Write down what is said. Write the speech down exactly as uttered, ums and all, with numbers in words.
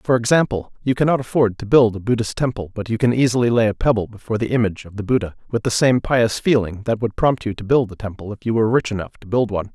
For example, you cannot afford to build a Buddhist temple, but you can easily lay a pebble before the image of the Buddha with the same pious feeling that would prompt you to build a temple if you were rich enough to build one.